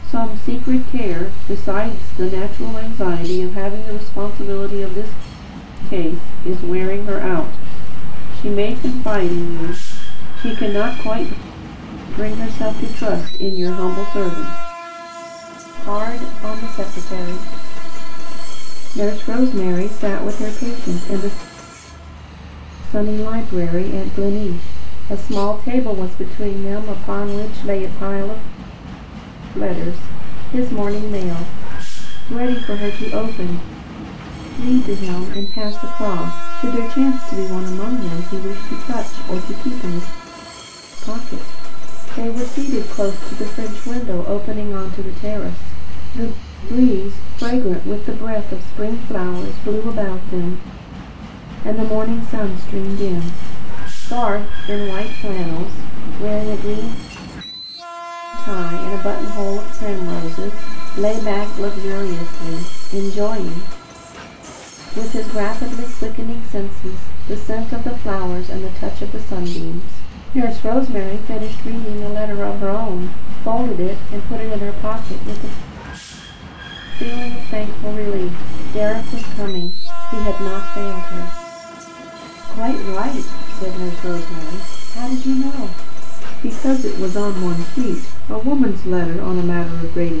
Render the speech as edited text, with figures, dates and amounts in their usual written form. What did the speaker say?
some secret care besides the natural anxiety of having the responsibility of this case is wearing her out. She may confide in you. She cannot quite bring herself to trust in your humble servant. Card on the secretary. Nurse Rosemary sat with her patient in the sunny library at Gleneesh. A small table was between them, upon which lay a pile of letters, his morning mail, ready for her to open, read to him, and pass across. Should there chance to be one among them he wished to touch or to keep in his pocket. They were seated close to the French window opening onto the terrace. The breeze, fragrant with the breath of spring flowers, blew about them, and the morning sun streamed in. Garth, in white flannels, wearing a green tie and a buttonhole of primroses, lay back luxuriously, enjoying, with his rapidly quickening senses, the scent of the flowers and the touch of the sunbeams. Nurse Rosemary finished reading a letter of her own, folded it, and put it in her pocket with a feeling of thankful relief. Derek was coming. He had not failed her. "Quite right," said Nurse Rosemary. "How did you know?" "Because it was on one sheet, a woman's letter on a matter of great